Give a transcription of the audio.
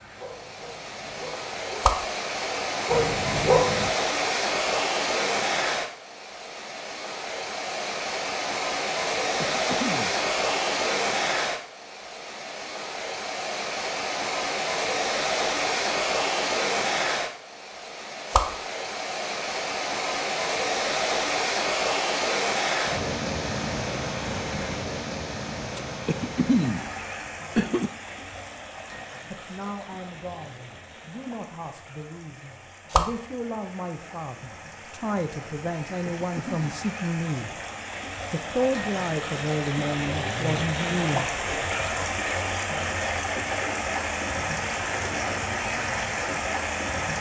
Now I am gone. Do not ask the reason. And if you love my Father, try to prevent anyone from seeking me. The cold light of early morning wasn't real.